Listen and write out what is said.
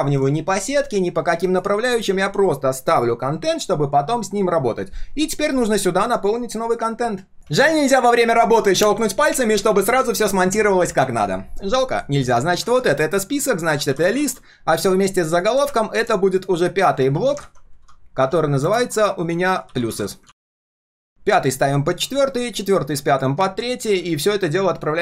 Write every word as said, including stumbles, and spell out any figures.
ни по сетке, ни по каким направляющим, я просто ставлю контент, чтобы потом с ним работать. И теперь нужно сюда наполнить новый контент. Жаль, нельзя во время работы щелкнуть пальцами, чтобы сразу все смонтировалось как надо. Жалко, нельзя. Значит, вот это, это список, значит, это лист, а все вместе с заголовком, это будет уже пятый блок, который называется у меня плюсы. Пятый ставим под четвертый, четвертый с пятым под третий, и все это дело отправляем